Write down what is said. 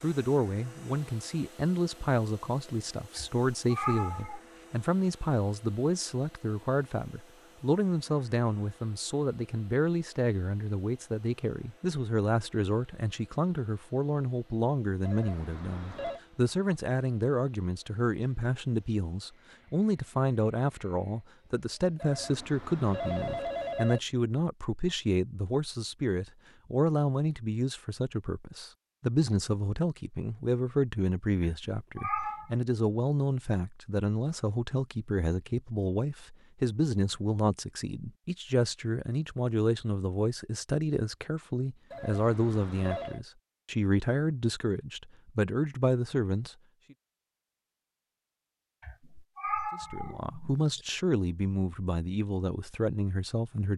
Through the doorway, one can see endless piles of costly stuff stored safely away, and from these piles the boys select the required fabric, loading themselves down with them so that they can barely stagger under the weights that they carry. This was her last resort, and she clung to her forlorn hope longer than many would have done, the servants adding their arguments to her impassioned appeals, only to find out after all that the steadfast sister could not be moved, and that she would not propitiate the horse's spirit or allow money to be used for such a purpose. The business of hotel keeping we have referred to in a previous chapter, and it is a well-known fact that unless a hotel keeper has a capable wife, his business will not succeed. Each gesture and each modulation of the voice is studied as carefully as are those of the actors. She retired discouraged, but urged by the servants, she sister-in-law, who must surely be moved by the evil that was threatening herself and her